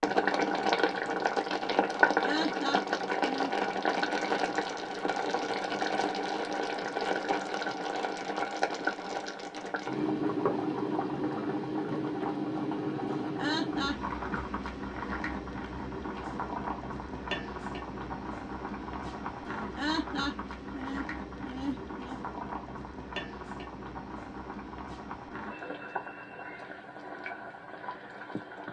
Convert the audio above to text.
(no speech)